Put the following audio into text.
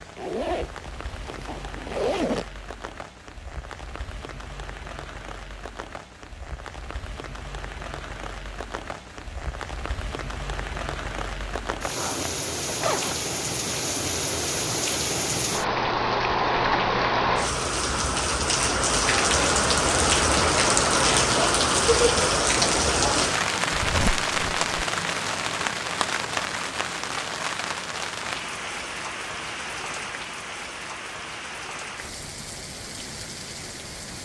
(no speech)